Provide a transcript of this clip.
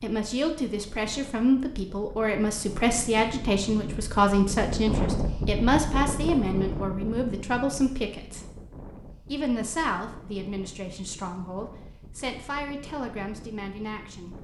It must yield to this pressure from the people, or it must suppress the agitation which was causing such interest. It must pass the amendment or remove the troublesome pickets. Even the South, the administration's stronghold, sent fiery telegrams demanding action.